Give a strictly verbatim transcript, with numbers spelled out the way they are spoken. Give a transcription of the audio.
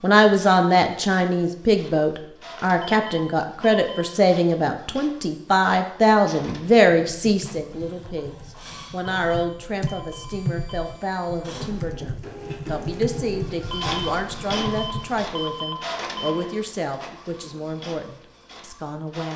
When I was on that Chinese pig boat, our captain got credit for saving about twenty-five thousand very seasick little pigs, when our old tramp of a steamer fell foul of a timber junk. Don't be deceived, Dickie. You aren't strong enough to trifle with him, or with yourself, which is more important. It's gone away.